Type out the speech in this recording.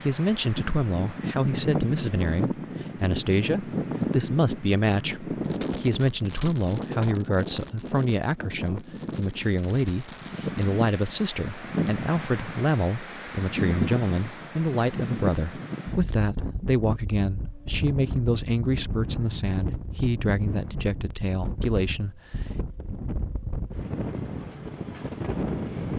He has mentioned to Twemlow how he said to Mrs. Veneering, "Anastasia, this must be a match." He has mentioned to Twemlow how he regards Sophronia Akersham, the mature young lady, in the light of a sister, and Alfred Lammel, the mature young gentleman, in the light of a brother. With that, they walk again, she making those angry spurts in the sand, he dragging that dejected tail, elation,